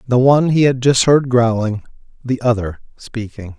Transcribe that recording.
The one he had just heard growling, the other speaking.